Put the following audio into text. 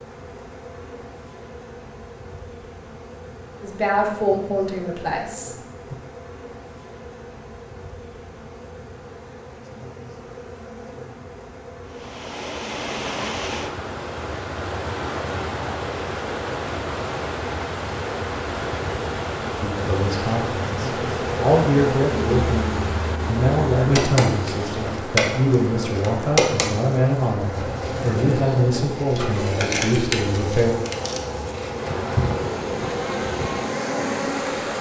Is bad form haunting the place? For this conference, all the airports will be. And now let me tell you, sister, that even Mr. Walcott is not a man of honor, for he had misinformed me of his brief state of affairs.